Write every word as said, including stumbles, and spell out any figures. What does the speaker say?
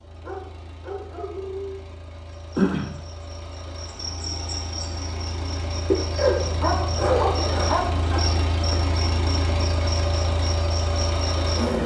(no speech)